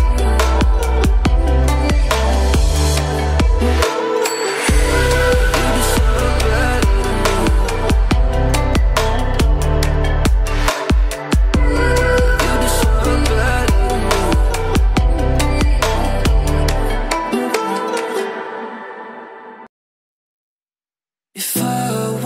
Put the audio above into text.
(no speech)